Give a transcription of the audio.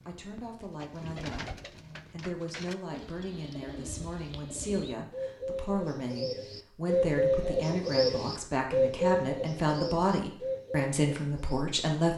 I turned off the light when I left, and there was no light burning in there this morning when Celia, the parlor maid, went there to put the anagram box back in the cabinet and found the body. Ran in from the porch and left